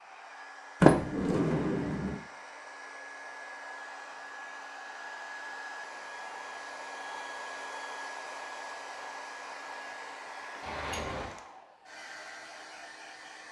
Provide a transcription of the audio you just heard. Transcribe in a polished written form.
(no speech)